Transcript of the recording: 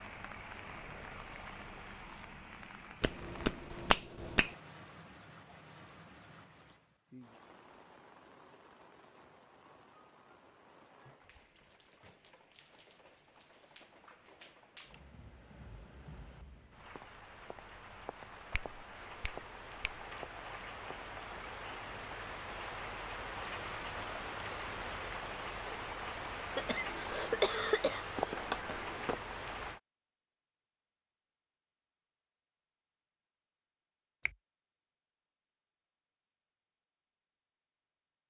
He